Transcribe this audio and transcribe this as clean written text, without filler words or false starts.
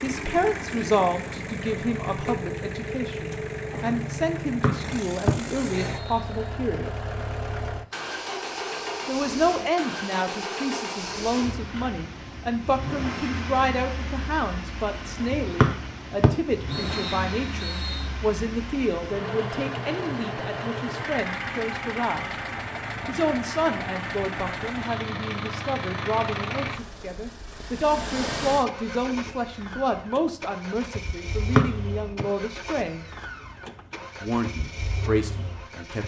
His parents resolved to give him a public education, and sent him to school at the earliest possible period. There was no end now to Croesus's loans of money, and Buckram couldn't ride out with the hounds, but Snaily, a timid creature by nature, was in the field, and would take any leap at which his friend chose to ride. His own son and Lord Buckram having been discovered robbing an orchard together, the doctor flogged his own flesh and blood most unmercifully for leading the young lord astray. Warned me, braced me, and kept